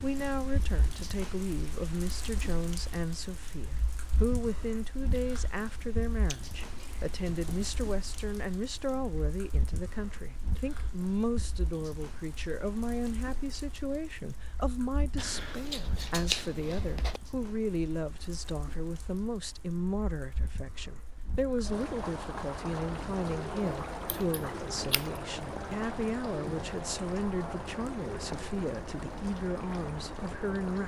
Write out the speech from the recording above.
We now return to take leave of Mr. Jones and Sophia, who within 2 days after their marriage attended Mr. Western and Mr. Allworthy into the country. Think, most adorable creature, of my unhappy situation, of my despair. As for the other, who really loved his daughter with the most immoderate affection, there was little difficulty in inclining him to a reconciliation. The happy hour which had surrendered the charming Sophia to the eager arms of her enraptured